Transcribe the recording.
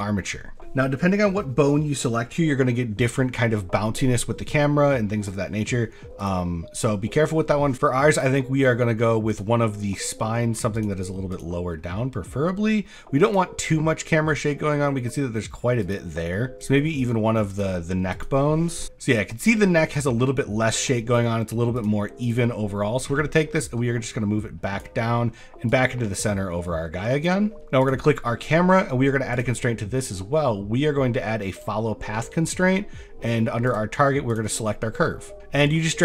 armature. Now, depending on what bone you select here, you're going to get different kind of bounciness with the camera and things of that nature. So be careful with that one. For ours, I think we are going to go with one of the spines, something that is a little bit lower down, preferably. We don't want too much camera shake going on. We can see that there's quite a bit there. So maybe even one of the neck bones. So yeah, I can see the neck has a little bit less shake going on. It's a little bit more even overall. So we're going to take this and we are just going to move it back down and back into the center over our guy again. Now we're going to click our camera and we are going to add a constraint to this as well. We are going to add a follow path constraint, and under our target, we're going to select our curve. And you just